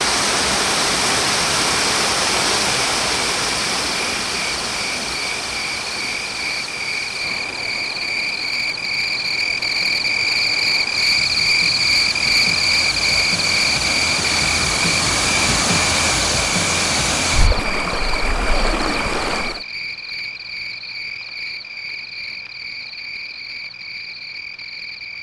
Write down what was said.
(no speech)